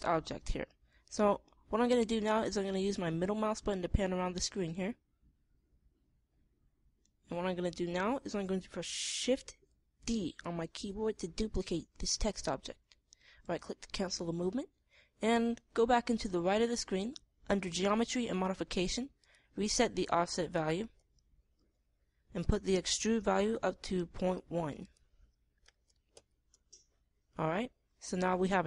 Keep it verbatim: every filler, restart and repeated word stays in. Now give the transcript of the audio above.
object here. So what I'm going to do now is I'm going to use my middle mouse button to pan around the screen here. And what I'm going to do now is I'm going to press Shift D on my keyboard to duplicate this text object. Right click to cancel the movement, and go back into the right of the screen. Under Geometry and Modification, reset the offset value, and put the extrude value up to zero point one. Alright, so now we have